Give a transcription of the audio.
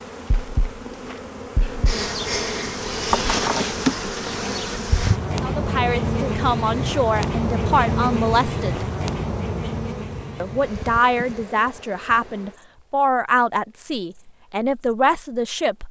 Tell the pirates to come on shore and depart unmolested. What dire disaster happened far out at sea, and if the rest of the ship